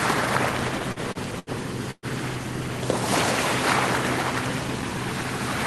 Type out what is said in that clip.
(no speech)